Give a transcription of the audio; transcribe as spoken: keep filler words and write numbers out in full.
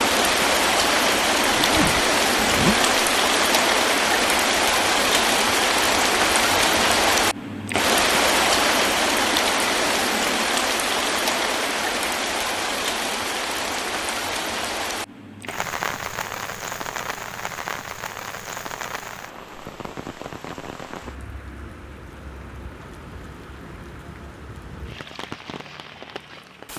(no speech)